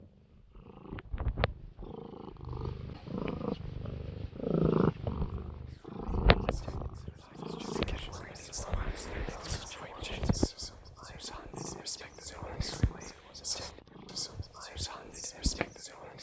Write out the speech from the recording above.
(no speech)